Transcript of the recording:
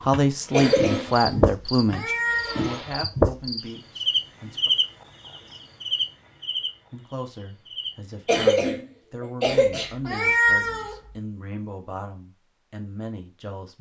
how they slink and flatten their plumage with half-open beaks and closer, as if early. There were many unnamed presents in Rainbow Bottom, and many jealous